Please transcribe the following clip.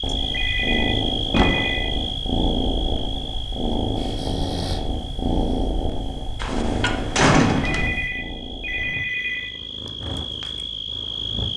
(no speech)